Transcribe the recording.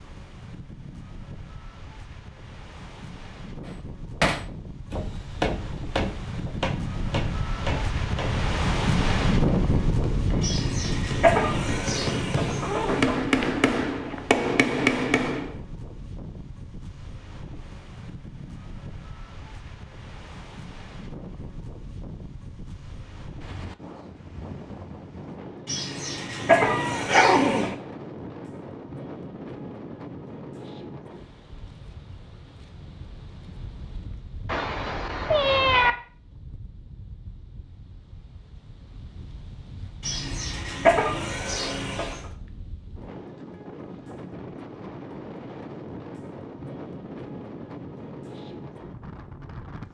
(no speech)